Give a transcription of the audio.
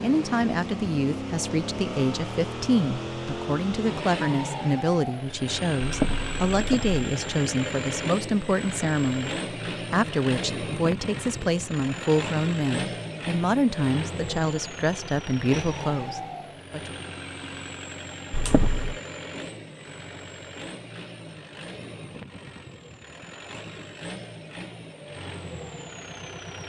anytime after the youth has reached the age of 15. According to the cleverness and ability which he shows, a lucky day is chosen for this most important ceremony, after which the boy takes his place among full-grown men. In modern times, the child is dressed up in beautiful clothes.